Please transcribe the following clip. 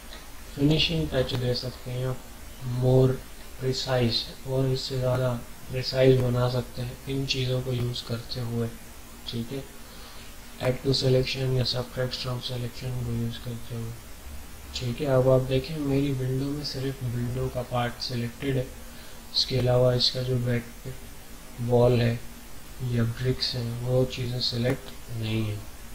Finishing touch दे सकते हैं, more precise और इससे ज़्यादा प्रिसाइज बना सकते हैं इन चीज़ों को यूज़ करते हुए। ठीक है, ऐड टू सिलेक्शन या सब्ट्रैक्ट फ्रॉम सिलेक्शन को यूज़ करते हुए। ठीक है, अब आप देखें मेरी विंडो में सिर्फ विंडो का पार्ट सिलेक्टेड है, इसके अलावा इसका जो बैक वॉल है या ब्रिक्स हैं वो चीज़ें सिलेक्ट नहीं है।